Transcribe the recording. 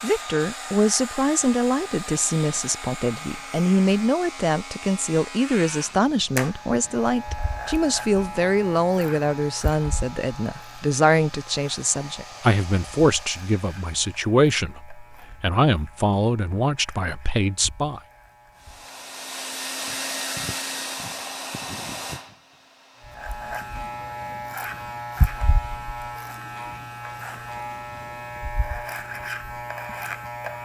Victor was surprised and delighted to see Mrs. Pontellier, and he made no attempt to conceal either his astonishment or his delight. "She must feel very lonely without her son," said Edna, desiring to change the subject. "I have been forced to give up my situation, and I am followed and watched by a paid spy."